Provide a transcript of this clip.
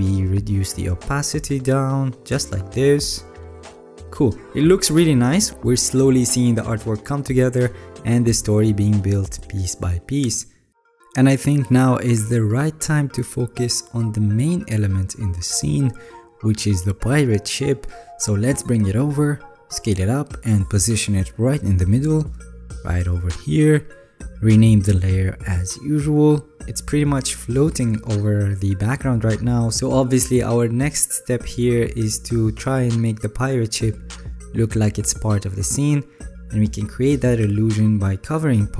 We reduce the opacity down, just like this. Cool, it looks really nice. We're slowly seeing the artwork come together and the story being built piece by piece. And I think now is the right time to focus on the main element in the scene, which is the pirate ship. So let's bring it over, scale it up and position it right in the middle, right over here. Rename the layer as usual. It's pretty much floating over the background right now, so obviously our next step here is to try and make the pirate ship look like it's part of the scene, and we can create that illusion by covering